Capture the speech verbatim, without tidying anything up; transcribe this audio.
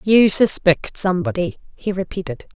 You suspect somebody, he repeated.